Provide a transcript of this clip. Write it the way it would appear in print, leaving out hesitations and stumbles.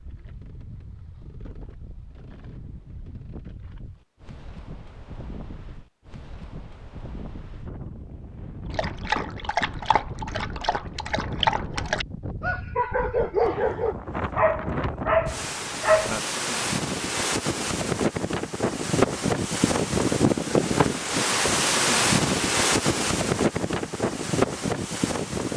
(no speech)